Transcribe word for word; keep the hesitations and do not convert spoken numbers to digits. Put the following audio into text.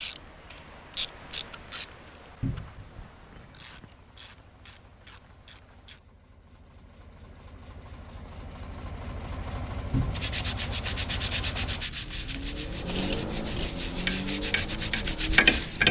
(no speech)